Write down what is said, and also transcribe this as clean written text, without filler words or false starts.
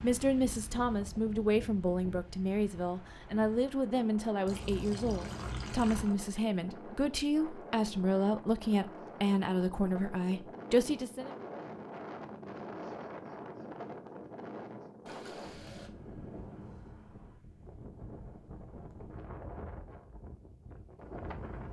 Mr. and Mrs. Thomas moved away from Bolingbroke to Marysville, and I lived with them until I was 8 years old. Thomas and Mrs. Hammond, good to you? Asked Marilla, looking at Anne out of the corner of her eye. Josie descended.